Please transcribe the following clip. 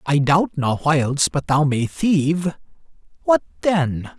I doubt not why else but thou may thieve. What then?